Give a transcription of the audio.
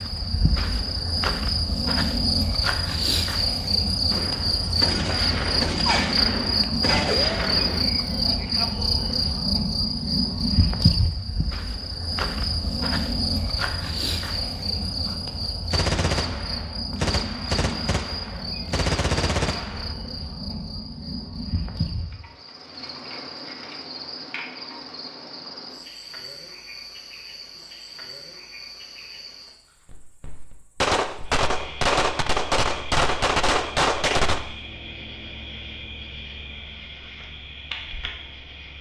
(no speech)